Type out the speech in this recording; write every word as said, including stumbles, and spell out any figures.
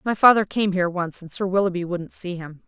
My father came here once, and Sir Willoughby wouldn't see him.